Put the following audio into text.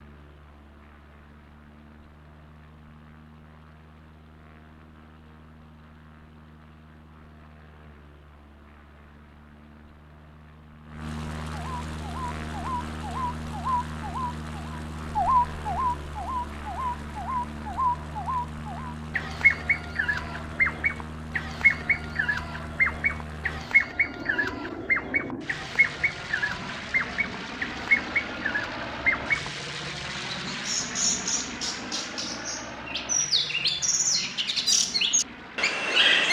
(no speech)